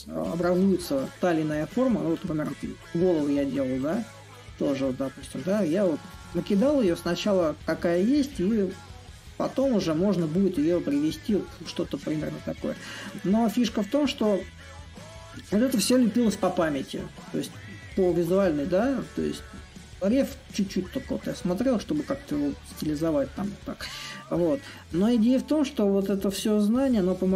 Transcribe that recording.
образуется та или иная форма, ну, вот, например, голову я делал, да, тоже, вот, допустим, да, я вот накидал ее сначала какая есть, и потом уже можно будет ее привести в что-то примерно такое. Но фишка в том, что вот это все лепилось по памяти, то есть по визуальной, да, то есть реф чуть-чуть только вот я смотрел, чтобы как-то его стилизовать там так. Вот. Но идея в том, что вот это все знание, оно помогает